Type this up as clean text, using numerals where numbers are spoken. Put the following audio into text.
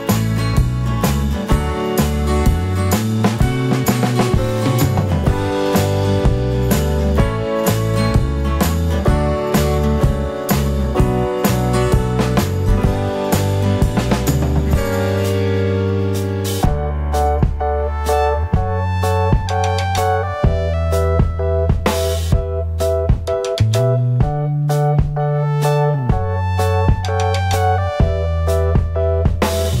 (no speech)